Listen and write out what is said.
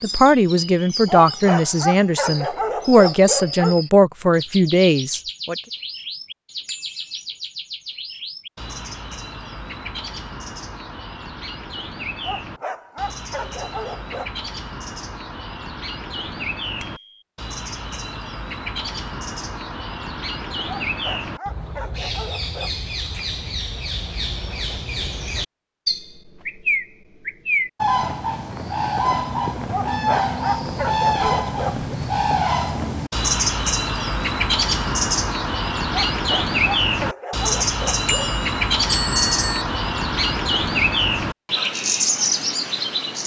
The party was given for Dr. and Mrs. Anderson, who are guests of General Bork for a few days. What?